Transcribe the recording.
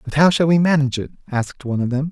"But how shall we manage it?" asked one of them.